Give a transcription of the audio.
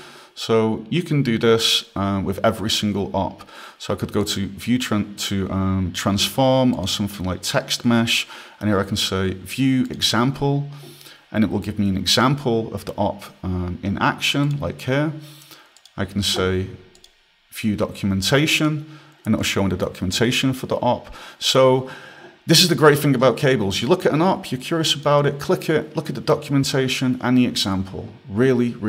So you can do this with every single op. So I could go to view transform or something like text mesh, and here I can say view example, and it will give me an example of the op in action, like here. I can say view documentation, and it'll show me the documentation for the op. So this is the great thing about cables. You look at an op, you're curious about it, click it, look at the documentation and the example. Really, really